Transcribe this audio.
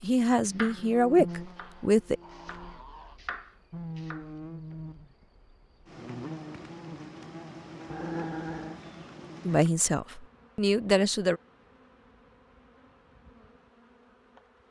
He has been here a week with it. By himself. Knew that I should